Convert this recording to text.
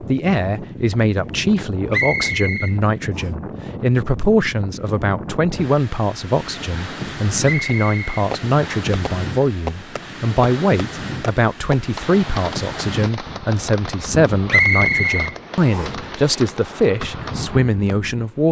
The air is made up chiefly of oxygen and nitrogen, in the proportions of about 21 parts of oxygen and 79 parts nitrogen by volume, and by weight about 23 parts oxygen and 77 of nitrogen. Finally, just as the fish swim in the ocean of water,